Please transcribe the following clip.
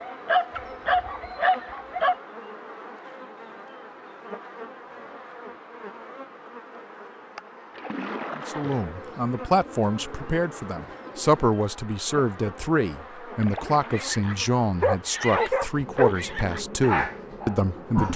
Saloon on the platforms prepared for them. Supper was to be served at 3, and the clock of St. Jean had struck 2:75. Them in the